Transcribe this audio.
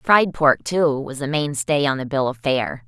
Fried pork, too, was a mainstay on the bill of fare.